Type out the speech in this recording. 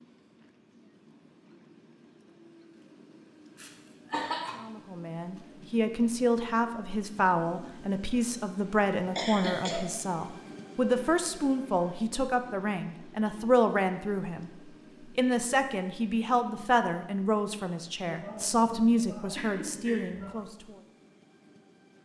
Man, he had concealed half of his fowl and a piece of the bread in the corner of his cell. With the first spoonful, he took up the ring, and a thrill ran through him. In the second, he beheld the feather and rose from his chair. Soft music was heard stealing close toward him.